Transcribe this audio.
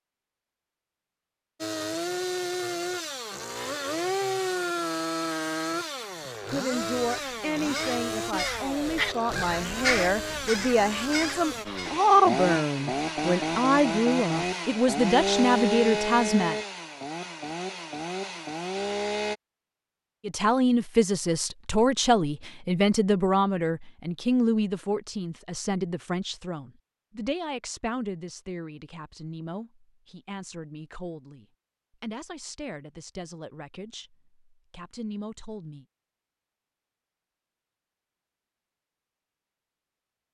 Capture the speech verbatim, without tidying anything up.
Could endure anything if I only thought my hair would be a handsome auburn when I grew up. It was the Dutch navigator Tasman, the Italian physicist Torricelli invented the barometer, and King Louis the fourteenth ascended the French throne. The day I expounded this theory to Captain Nemo, he answered me coldly. And as I stared at this desolate wreckage, Captain Nemo told me,